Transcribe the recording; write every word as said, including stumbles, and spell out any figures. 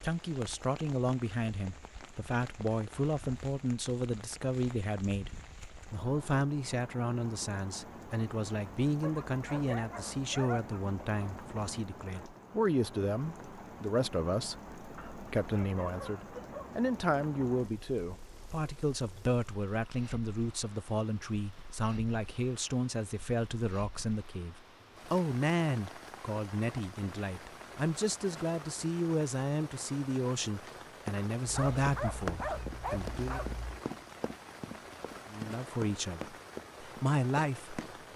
Chunky was trotting along behind him, the fat boy full of importance over the discovery they had made. The whole family sat around on the sands, and it was like being in the country and at the seashore at the one time, Flossie declared. We're used to them, the rest of us, Captain Nemo answered. And in time you will be too. Particles of dirt were rattling from the roots of the fallen tree, sounding like hailstones as they fell to the rocks in the cave. "Oh, Nan," called Nettie in delight. "I'm just as glad to see you as I am to see the ocean, and I never saw that before." And they love for each other. "My life,